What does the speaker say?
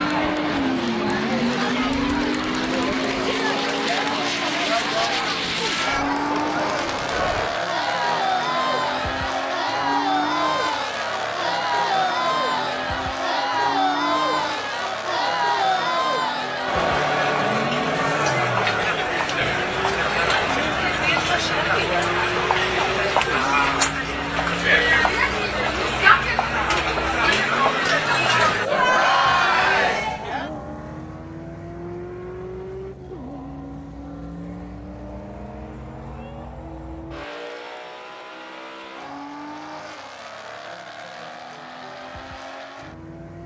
(no speech)